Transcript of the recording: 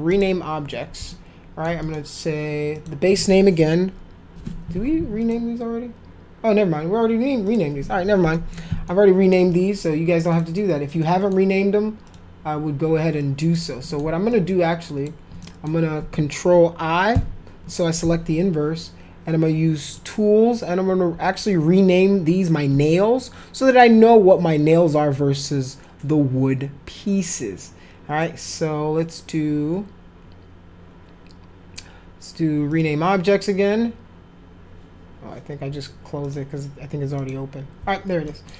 rename objects. All right, I'm going to say the base name again. Did we rename these already? Oh, never mind. We already renamed these. All right, never mind. I've already renamed these, so you guys don't have to do that. If you haven't renamed them, I would go ahead and do so. So what I'm going to do actually, I'm going to Control I, so I select the inverse, and I'm going to use tools, and I'm going to actually rename these my nails so that I know what my nails are versus the wood pieces. All right, so let's do rename objects again. Oh, I think I just closed it because I think it's already open. All right, there it is.